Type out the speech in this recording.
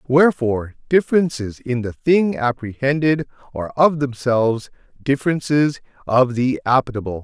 Wherefore, differences in the thing apprehended are of themselves differences of the appetible.